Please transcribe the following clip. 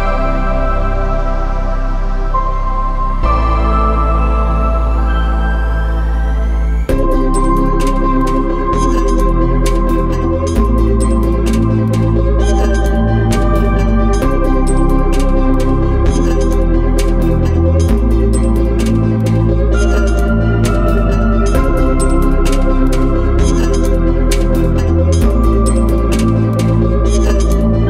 (no speech)